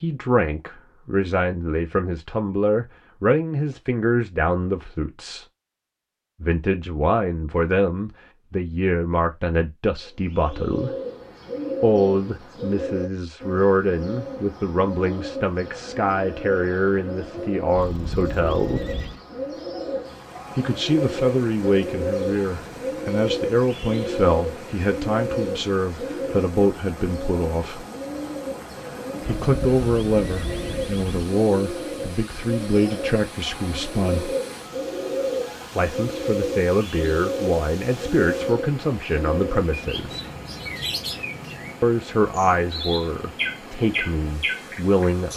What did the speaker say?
He drank resignedly from his tumbler, running his fingers down the flutes. Vintage wine for them, the year marked on a dusty bottle. Old Mrs. Riordan, with the rumbling stomach Skye Terrier in the City Arms Hotel. He could see the feathery wake in her rear, and as the aeroplane fell, he had time to observe that a boat had been put off. He clicked over a lever, and with a roar, the big 3-bladed tractor screw spun. Licensed for the sale of beer, wine, and spirits for consumption on the premises. Her eyes were, take me, willing